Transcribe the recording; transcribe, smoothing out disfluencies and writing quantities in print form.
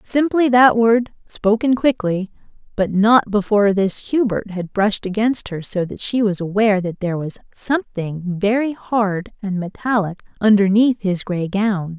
Simply that word, spoken quickly, but not before this Hubert had brushed against her so that she was aware that there was something very hard and metallic underneath his gray gown.